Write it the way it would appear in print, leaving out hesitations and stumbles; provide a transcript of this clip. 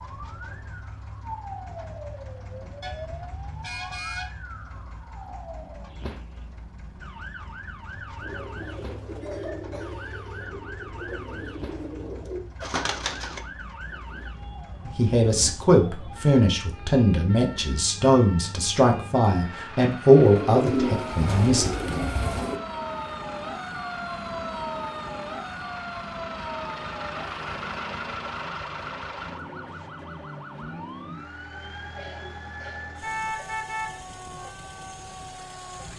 He had a squib furnished with tinder, matches, stones to strike fire, and all other tackling necessary.